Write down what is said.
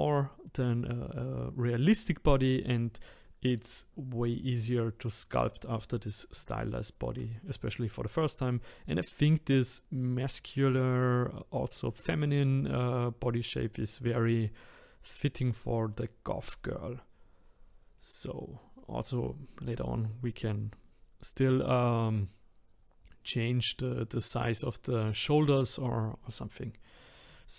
more than a realistic body, and it's way easier to sculpt after this stylized body, especially for the first time. And I think this muscular, also feminine body shape is very fitting for the goth girl. So also later on we can still change the size of the shoulders or something.